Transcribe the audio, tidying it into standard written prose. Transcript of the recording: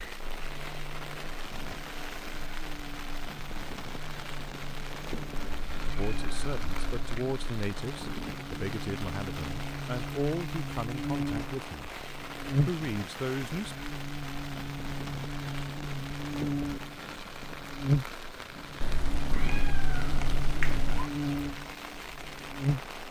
Towards its servants, but towards the natives, the bigoted Mohammedan, and all who come in contact with him, who reads those newspapers.